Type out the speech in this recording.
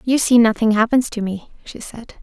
"You see, nothing happens to me," she said.